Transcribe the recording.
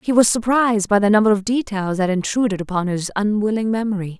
He was surprised by the number of details that intruded upon his unwilling memory.